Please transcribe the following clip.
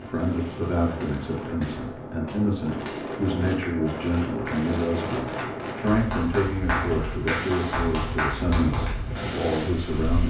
friend without innocence, an innocent whose nature was gentle and irresolute, shrank from taking a course directly opposed to the sentiments of all his surroundings.